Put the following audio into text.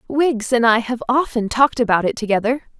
Wiggs and I have often talked about it together.